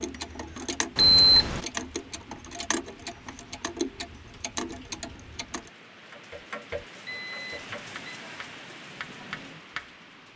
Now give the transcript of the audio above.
(no speech)